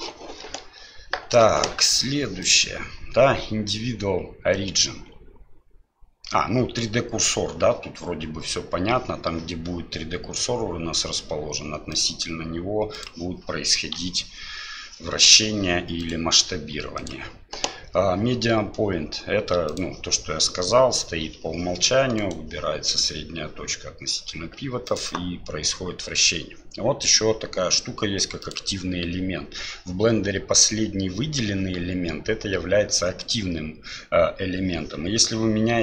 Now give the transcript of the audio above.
Так, следующее. Да, Individual Origin. Ну 3D курсор, да, тут вроде бы все понятно. Там, где будет 3D курсор у нас расположен, относительно него будет происходить вращение или масштабирование. Median Point, это то, что я сказал, стоит по умолчанию, выбирается средняя точка относительно пивотов и происходит вращение. Вот еще такая штука есть, как активный элемент. В блендере последний выделенный элемент, это является активным элементом. Если вы меняете